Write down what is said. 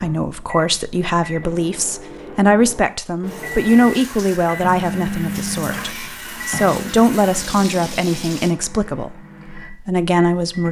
I know, of course, that you have your beliefs, and I respect them, but you know equally well that I have nothing of the sort. So, don't let us conjure up anything inexplicable. And again I was